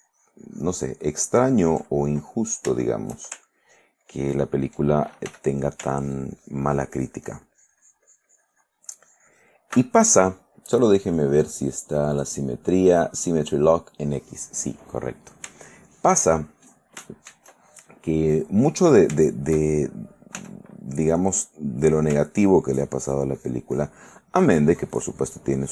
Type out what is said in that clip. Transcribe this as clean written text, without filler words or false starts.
no sé, extraño o injusto, digamos, que la película tenga tan mala crítica. Y pasa, solo déjenme ver si está la simetría, Symmetry Lock en X. Sí, correcto. Pasa que mucho digamos, de lo negativo que le ha pasado a la película, amén de que por supuesto tiene